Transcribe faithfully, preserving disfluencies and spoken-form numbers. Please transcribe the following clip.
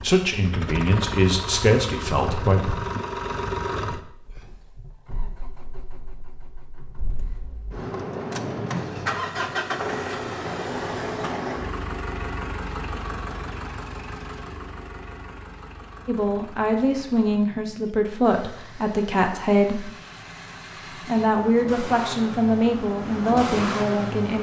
Such inconvenience is scarcely felt by Mabel idly swinging her slippered foot at the cat's head, and that weird reflection from the maple enveloping her like an